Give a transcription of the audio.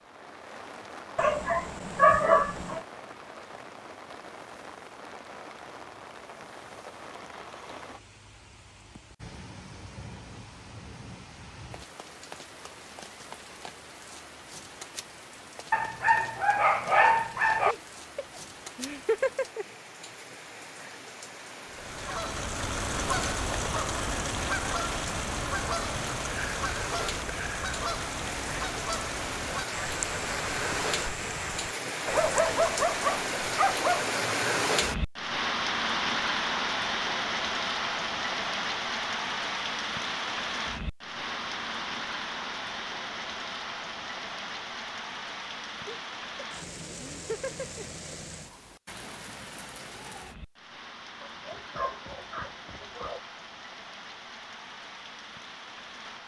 (no speech)